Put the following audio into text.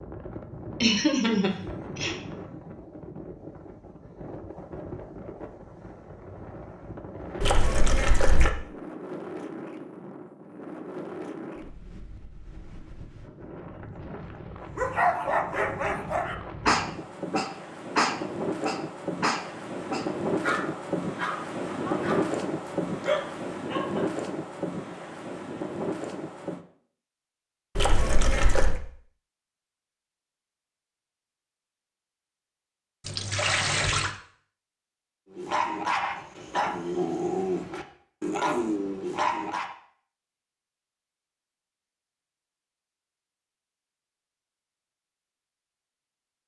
(no speech)